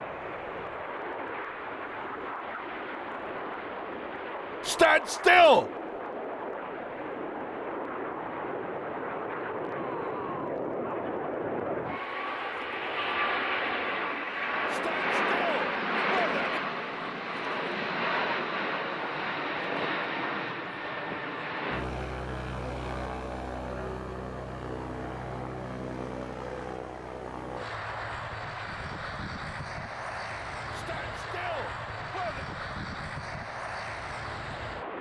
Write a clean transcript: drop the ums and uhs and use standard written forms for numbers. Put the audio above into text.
Stand still!